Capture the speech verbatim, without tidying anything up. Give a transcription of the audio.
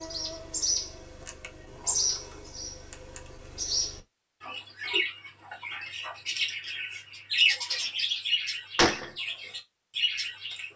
(no speech)